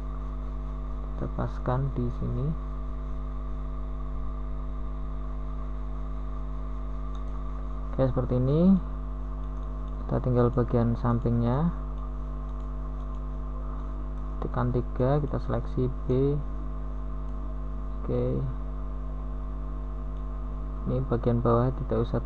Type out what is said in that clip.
kita paskan di sini. Oke, seperti ini. Kita tinggal bagian sampingnya, tekan 3, kita seleksi B. Oke, ini bagian bawah tidak usah